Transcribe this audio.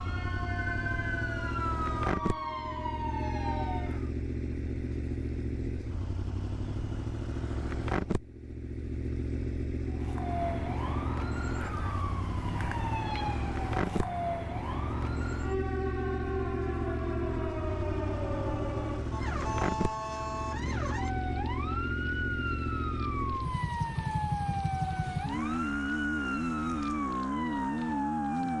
(no speech)